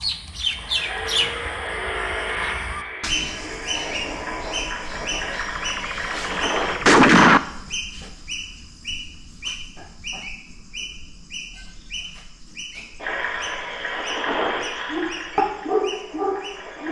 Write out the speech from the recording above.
(no speech)